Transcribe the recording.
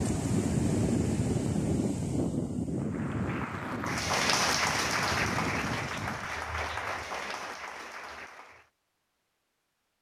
(no speech)